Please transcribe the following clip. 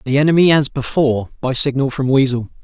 The enemy as before by signal from Weasel.